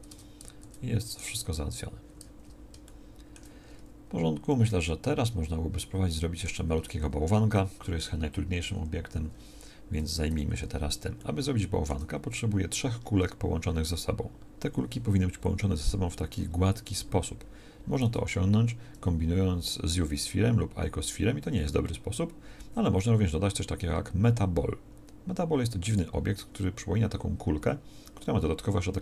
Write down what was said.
I jest to wszystko załatwione. W porządku, myślę, że teraz można byłoby spróbować zrobić jeszcze malutkiego bałwanka, który jest najtrudniejszym obiektem, więc zajmijmy się teraz tym. Aby zrobić bałwanka, potrzebuję 3 kulek połączonych ze sobą. Te kulki powinny być połączone ze sobą w taki gładki sposób. Można to osiągnąć kombinując z UV-Spherem lub Icospherem i to nie jest dobry sposób, ale można również dodać coś takiego jak Metaball. Metaball jest to dziwny obiekt, który przypomina taką kulkę, która ma dodatkowo jeszcze